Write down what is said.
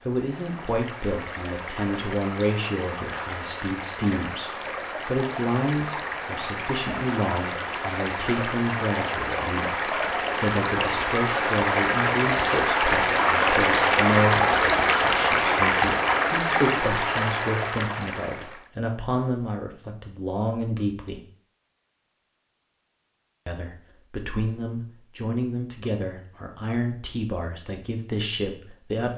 though it isn't quite built on the 10-to-1 ratio of your high-speed steamers, but its lines are sufficiently long and are tapering gradually at night, so that the displaced water easily skips pressure and creates no obstacles as ships go through it. These were questions worth thinking about, and upon them I reflected long and deeply. Between them, joining them together, are iron T-bars that give this ship the utmost